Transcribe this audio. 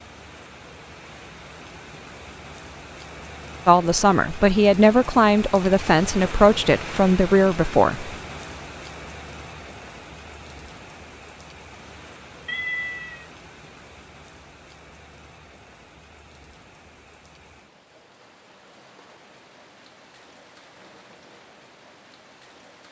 all the summer, but he had never climbed over the fence and approached it from the rear before.